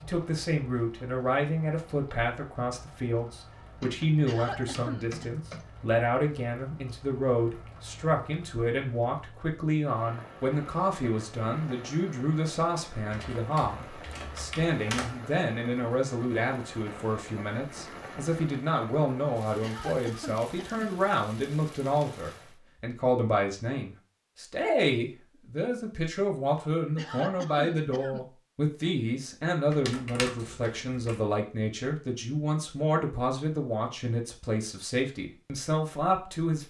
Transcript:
took the same route, and arriving at a footpath across the fields, which he knew after some distance, led out again into the road, struck into it, and walked quickly on. When the coffee was done, the Jew drew the saucepan to the hob, standing then in an irresolute attitude for a few minutes. As if he did not well know how to employ himself, he turned round and looked at Oliver, and called him by his name. "Stay! There's a pitcher of water in the corner by the door." With these, and other muttered reflections of the like nature, the Jew once more deposited the watch in its place of safety, himself up to his